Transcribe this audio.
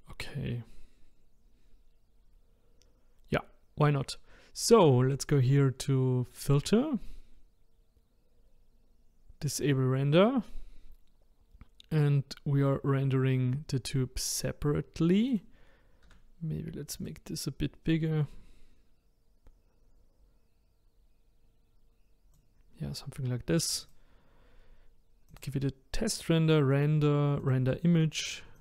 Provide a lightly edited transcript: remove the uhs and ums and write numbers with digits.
Okay. Yeah, why not? So let's go here to filter, disable render, and we are rendering the tube separately. Maybe let's make this a bit bigger. Yeah, something like this. Give it a test render, render image,